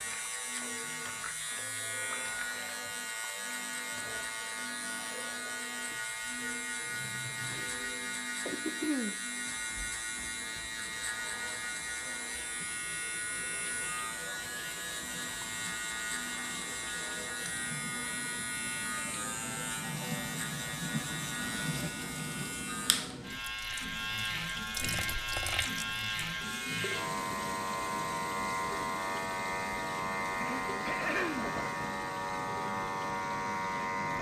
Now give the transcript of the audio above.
(no speech)